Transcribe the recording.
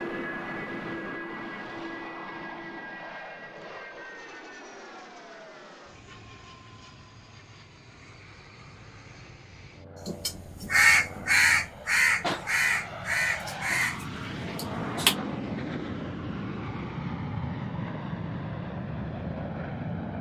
(no speech)